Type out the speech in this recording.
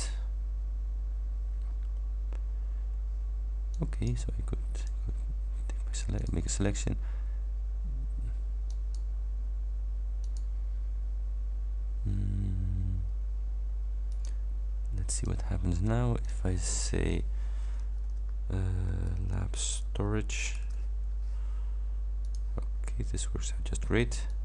Okay, so I could make a selection. Let's see what happens now if I say lab storage. Okay, this works out just great.